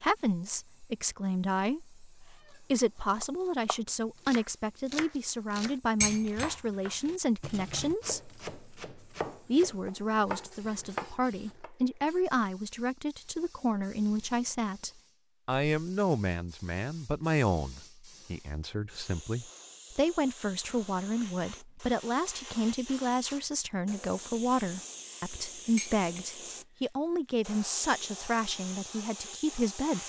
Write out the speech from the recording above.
"Heavens!" exclaimed I. "Is it possible that I should so unexpectedly be surrounded by my nearest relations and connections?" These words roused the rest of the party, and every eye was directed to the corner in which I sat. "I am no man's man but my own," he answered simply. They went first for water and wood, but at last it came to be Lazarus's turn to go for water. He wept and begged. He only gave him such a thrashing that he had to keep his bed